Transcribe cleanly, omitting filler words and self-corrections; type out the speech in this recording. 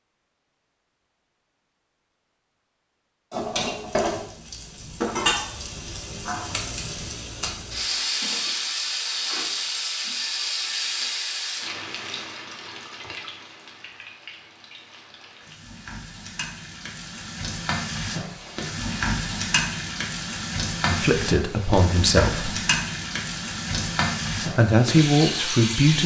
Inflicted upon himself. And as he walked through beautiful